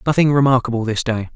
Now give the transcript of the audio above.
Nothing remarkable this day.